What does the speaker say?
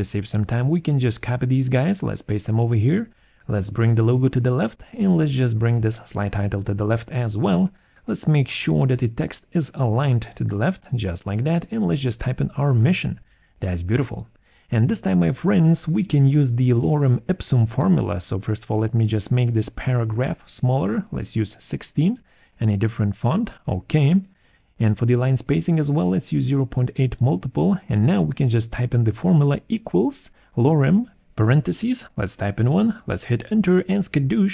To save some time, we can just copy these guys. Let's paste them over here. Let's bring the logo to the left, and let's just bring this slide title to the left as well. Let's make sure that the text is aligned to the left, just like that, and let's just type in our mission. That's beautiful. And this time, my friends, we can use the lorem ipsum formula. So first of all, let me just make this paragraph smaller. Let's use 16 and a different font. Okay. And for the line spacing as well, let's use 0.8 multiple. And now we can just type in the formula equals lorem parentheses. Let's type in one. Let's hit enter and skadoosh.